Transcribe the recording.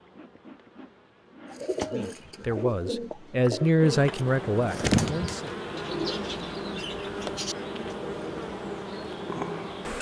There was, as near as I can recollect,